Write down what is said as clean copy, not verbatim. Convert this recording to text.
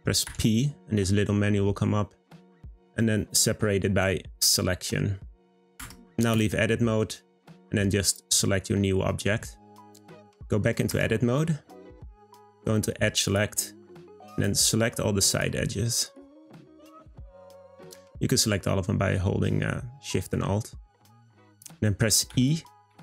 press P and this little menu will come up, and then separate it by selection. Now leave edit mode and then just select your new object. Go back into edit mode, go into edge select, and then select all the side edges. You can select all of them by holding Shift and Alt. Then press E